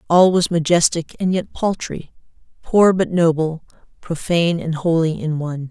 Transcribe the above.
All was majestic and yet paltry, poor but noble, profane and holy in one.